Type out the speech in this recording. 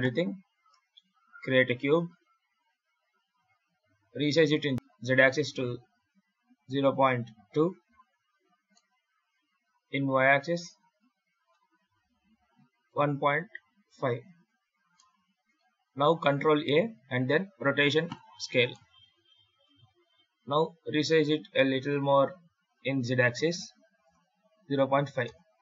everything, create a cube, resize it in z-axis to 0.2, in y-axis 1.5. Now Control A and then rotation scale. Now resize it a little more in z-axis 0.5.